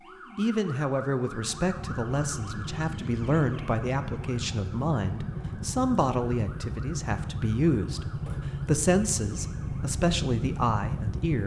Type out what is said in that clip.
Even, however, with respect to the lessons which have to be learned by the application of mind, some bodily activities have to be used. The senses, especially the eye and ear,